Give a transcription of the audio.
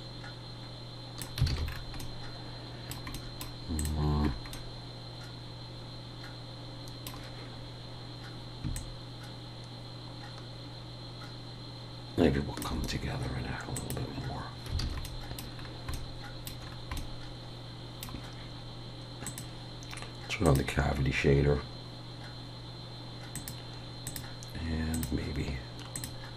Maybe we'll come together and act a little bit more. Turn on the cavity shader. And maybe